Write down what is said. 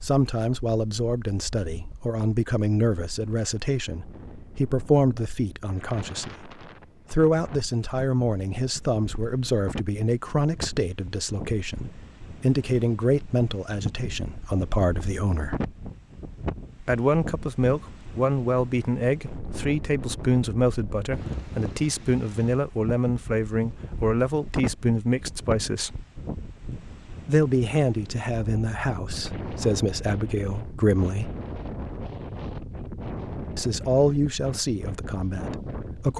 Sometimes, while absorbed in study or on becoming nervous at recitation, he performed the feat unconsciously. Throughout this entire morning, his thumbs were observed to be in a chronic state of dislocation, indicating great mental agitation on the part of the owner. Add 1 cup of milk, 1 well-beaten egg, 3 tablespoons of melted butter, and a teaspoon of vanilla or lemon flavoring, or a level teaspoon of mixed spices. "They'll be handy to have in the house," says Miss Abigail grimly. "This is all you shall see of the combat."